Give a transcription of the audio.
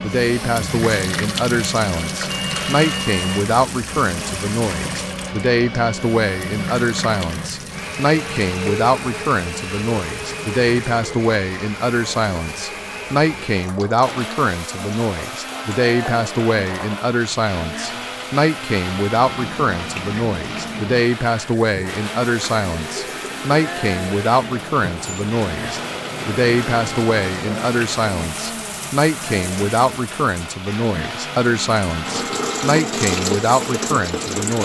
The day passed away in utter silence. Night came without recurrence of the noise. The day passed away in utter silence. Night came without recurrence of the noise. The day passed away in utter silence. Night came without recurrence of the noise. The day passed away in utter silence. Night came without recurrence of the noise. The day passed away in utter silence. Night came without recurrence of the noise. The day passed away in utter silence. Night came without recurrence of the noise. Utter silence. Night came without recurrence of the noise.